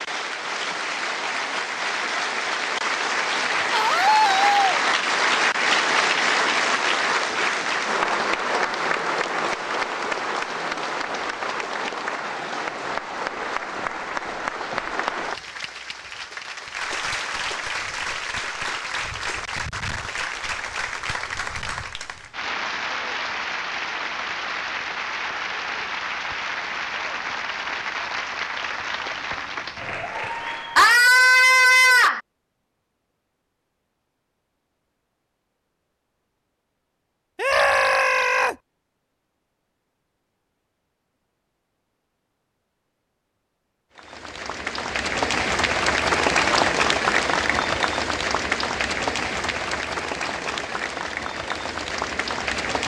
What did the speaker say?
(no speech)